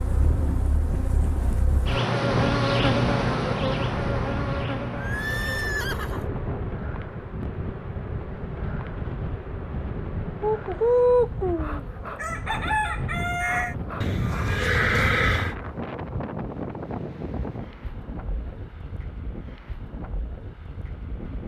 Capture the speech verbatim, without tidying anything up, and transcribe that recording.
(no speech)